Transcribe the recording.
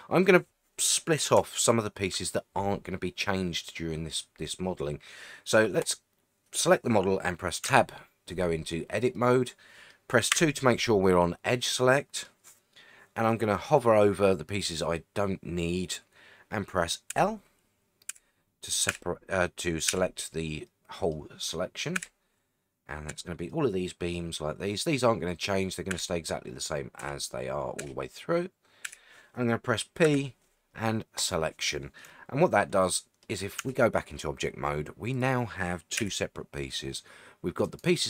I'm going to split off some of the pieces that aren't going to be changed during this modelling. So let's select the model and press Tab to go into edit mode. Press 2 to make sure we're on edge select. And I'm going to hover over the pieces I don't need and press L to select the whole selection. And that's going to be all of these beams like these. These aren't going to change. They're going to stay exactly the same as they are all the way through. I'm going to press P and selection. And what that does is if we go back into object mode, we now have two separate pieces. We've got the pieces